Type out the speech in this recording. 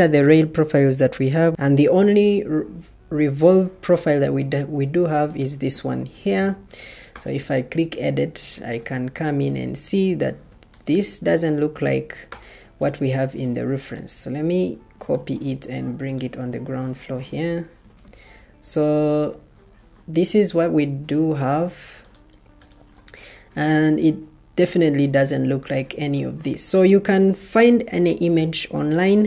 the rail profiles that we have, and the only revolve profile that we do have is this one here. So if I click edit, I can come in and see that this doesn't look like what we have in the reference. So let me copy it and bring it on the ground floor here. So this is what we do have, and it definitely doesn't look like any of this. So you can find any image online